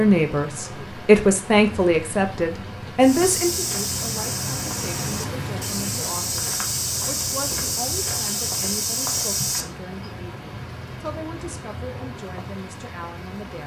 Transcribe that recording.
their neighbors. It was thankfully accepted, and this introduced a light conversation with the gentleman to office, which was the only time that anybody spoke to them during the evening, till they were discovered and joined by Mr. Allen on the dais.